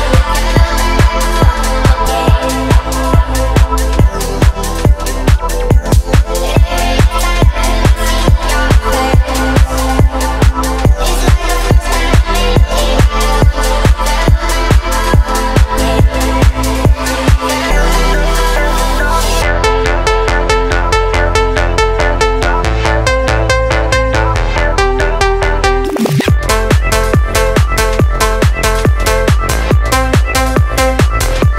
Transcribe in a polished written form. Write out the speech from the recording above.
(no speech)